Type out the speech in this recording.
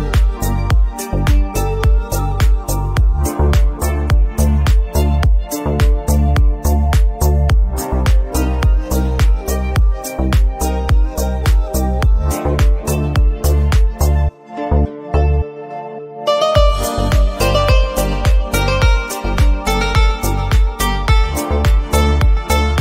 (no speech)